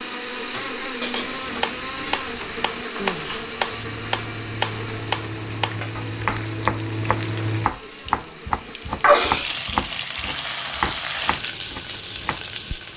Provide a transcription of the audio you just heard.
(no speech)